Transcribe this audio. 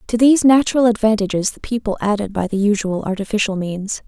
To these natural advantages the people added by the usual artificial means.